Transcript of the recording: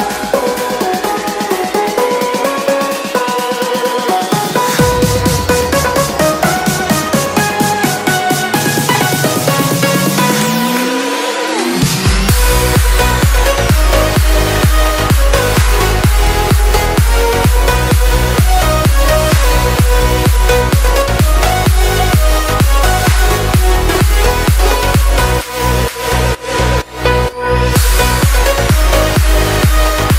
(no speech)